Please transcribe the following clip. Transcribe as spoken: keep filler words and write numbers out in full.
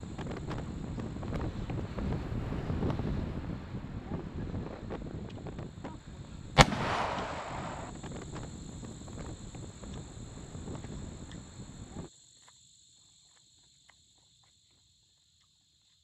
(no speech)